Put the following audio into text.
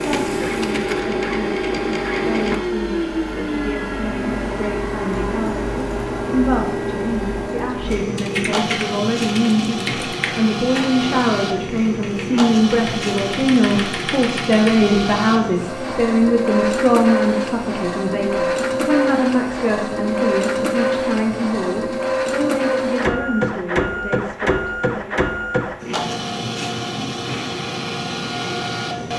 And the boiling showers which came from the steaming breath of the volcano forced their way into the houses, bearing with them a strong and suffocating vapour. But when Madame Maxfield and Louis reached Carrington Hall, they were able to give their own story of the day's sport.